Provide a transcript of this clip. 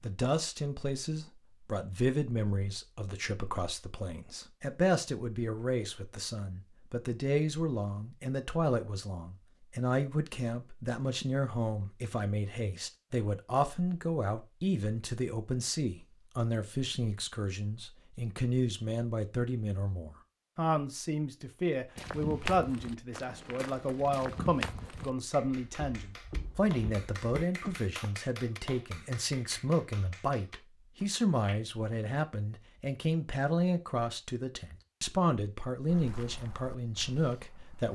The dust in places brought vivid memories of the trip across the plains. At best, it would be a race with the sun, but the days were long and the twilight was long, and I would camp that much nearer home if I made haste. They would often go out even to the open sea on their fishing excursions in canoes manned by 30 men or more. Hans seems to fear we will plunge into this asteroid like a wild comet gone suddenly tangent. Finding that the boat and provisions had been taken and seeing smoke in the bight, he surmised what had happened and came paddling across to the tent. He responded partly in English and partly in Chinook